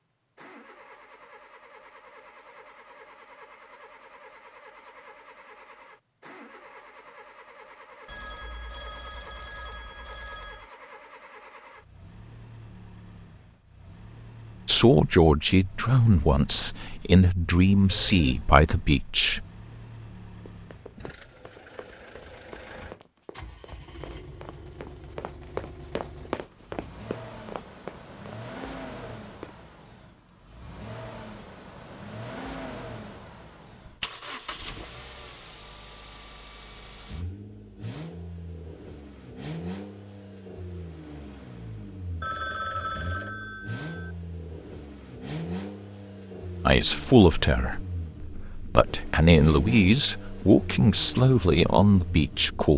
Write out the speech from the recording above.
Saw Georgie drown once in a dream sea by the beach. Is full of terror, but Annie and Louise, walking slowly on the beach, called